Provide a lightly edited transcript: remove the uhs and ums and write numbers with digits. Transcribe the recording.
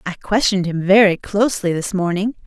I questioned him very closely this morning.